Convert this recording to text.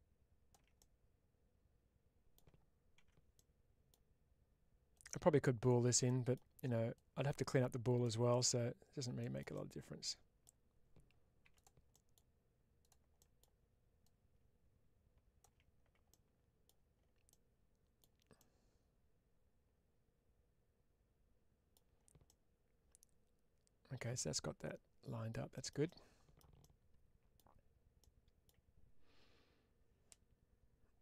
I probably could bool this in, but you know, I'd have to clean up the bool as well, so it doesn't really make a lot of difference. Okay, so that's got that lined up, that's good.